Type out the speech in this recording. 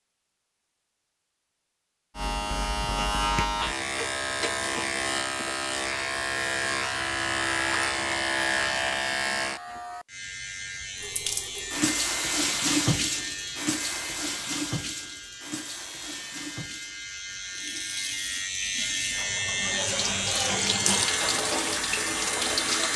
(no speech)